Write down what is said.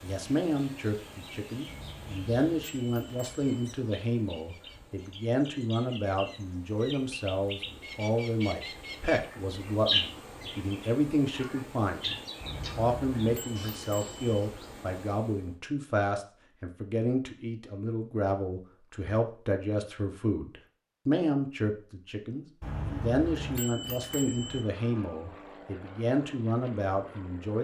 Yes, ma'am, chirped the chicken. And then as she went rustling into the haymow, they began to run about and enjoy themselves with all their might. Peck was a glutton, eating everything she could find, often making herself ill by gobbling too fast and forgetting to eat a little gravel to help digest her food. Ma'am, chirped the chickens. And then as she went rustling into the haymow, they began to run about and enjoy